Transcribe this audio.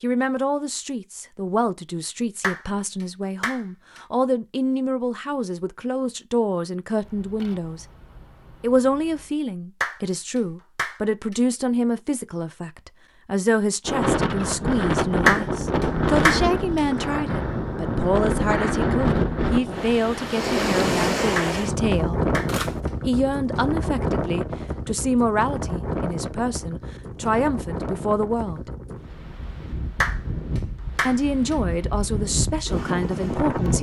He remembered all the streets, the well-to-do streets he had passed on his way home, all the innumerable houses with closed doors and curtained windows. It was only a feeling, it is true, but it produced on him a physical effect, as though his chest had been squeezed in a vice. So the Shaggy Man tried it, but pull as hard as he could, he failed to get his hair down Luigi's tail. He yearned unaffectedly to see morality, in his person, triumphant before the world. And he enjoyed also the special kind of importance